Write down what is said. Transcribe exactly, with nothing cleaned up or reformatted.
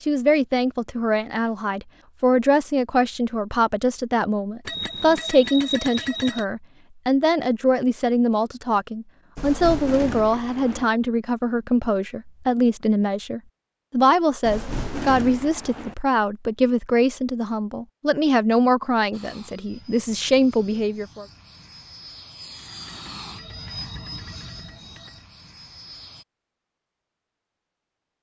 She was very thankful to her Aunt Adelheid for addressing a question to her papa just at that moment, thus taking his attention from her, and then adroitly setting them all to talking, until the little girl had had time to recover her composure, at least in a measure. The Bible says, "God resisteth the proud, but giveth grace unto the humble." "Let me have no more crying then," said he. "This is shameful behavior for me."